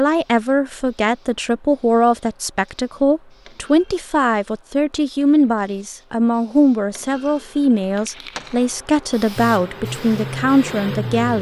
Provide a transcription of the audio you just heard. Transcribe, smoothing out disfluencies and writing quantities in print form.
Will I ever forget the triple horror of that spectacle? 25 or 30 human bodies, among whom were several females, lay scattered about between the counter and the galley.